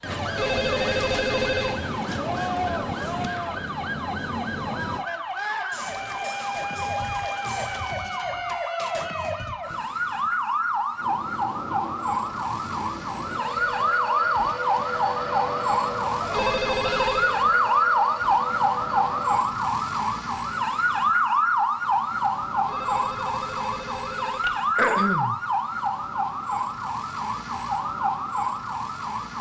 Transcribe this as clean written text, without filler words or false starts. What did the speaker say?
(no speech)